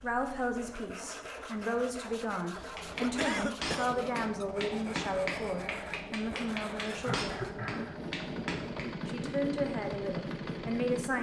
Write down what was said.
Ralph held his peace, and rose to be gone, and turning, saw the damsel wading the shallow ford, and looking over her shoulder. She turned her head a little, and made a sign